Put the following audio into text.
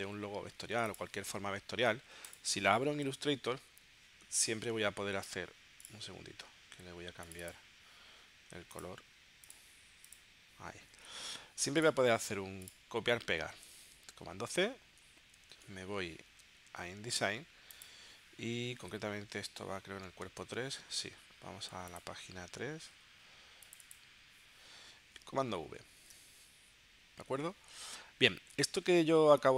un logo vectorial o cualquier forma vectorial, si la abro en Illustrator, siempre voy a poder hacer, un segundito, que le voy a cambiar el color. Ahí. Siempre voy a poder hacer un copiar-pegar. Comando C, me voy a InDesign y concretamente esto va, creo, en el cuerpo 3. Sí, vamos a la página 3. Comando V. ¿De acuerdo? Bien, esto que yo acabo